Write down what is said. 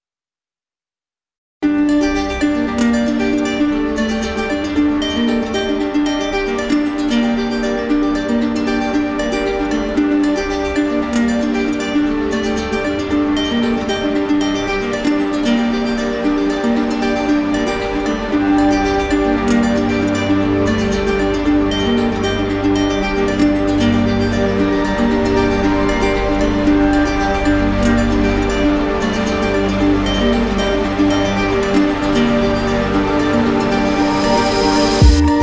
(no speech)